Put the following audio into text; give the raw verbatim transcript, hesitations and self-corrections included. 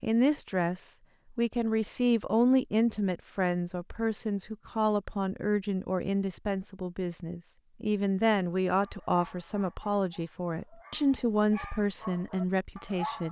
In this dress we can receive only intimate friends or persons who call upon urgent or indispensable business. Even then we ought to offer some apology for it. In addition to one's person and reputation,